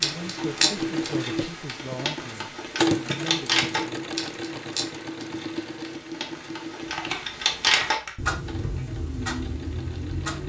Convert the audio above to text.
It makes the picture so the pink is larger. So you made it bigger.